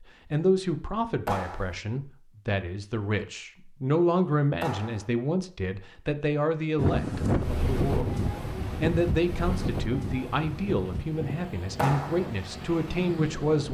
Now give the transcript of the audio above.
And those who profit by oppression, that is, the rich, no longer imagine, as they once did, that they are the elect of the world, and that they constitute the ideal of human happiness and greatness, to attain which was